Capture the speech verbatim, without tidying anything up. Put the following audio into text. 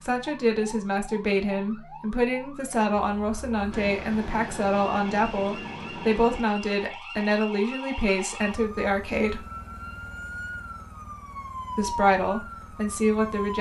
Sancho did as his master bade him, and putting the saddle on Rocinante and the pack saddle on Dapple, they both mounted, and at a leisurely pace entered the arcade. This bridle, and see what the